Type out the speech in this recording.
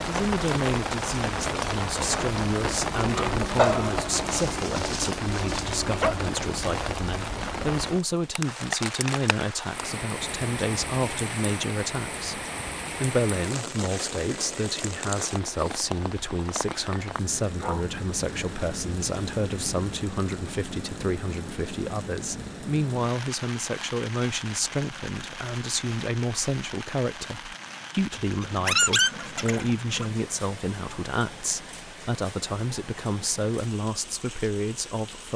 Within the domain of disease that the most strenuous and one of the most successful efforts have been made to discover a menstrual cycle in men, there is also a tendency to minor attacks about 10 days after the major attacks. In Berlin, Moll states that he has himself seen between 600 and 700 homosexual persons and heard of some 250 to 350 others. Meanwhile, his homosexual emotions strengthened and assumed a more sensual character, acutely maniacal, or even showing itself in outward acts. At other times it becomes so and lasts for periods of